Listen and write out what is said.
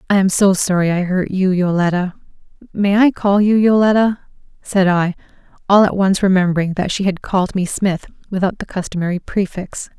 I am so sorry I hurt you, Yoletta. May I call you Yoletta? Said I, all at once remembering that she had called me Smith without the customary prefix.